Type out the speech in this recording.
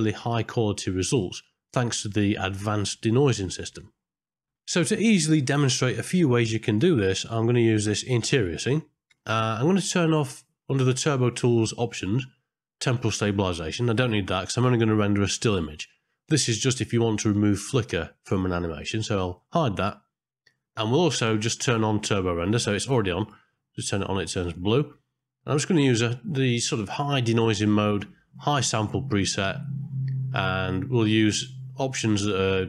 high quality results thanks to the advanced denoising system. So to easily demonstrate a few ways you can do this, I'm going to use this interior scene. I'm going to turn off under the Turbo Tools options, temporal stabilization. I don't need that because I'm only going to render a still image. This is just if you want to remove flicker from an animation, so I'll hide that. And we'll also just turn on turbo render, so it's already on. Just turn it on, it turns blue. And I'm just going to use the sort of high denoising mode, high sample preset, and we'll use options that are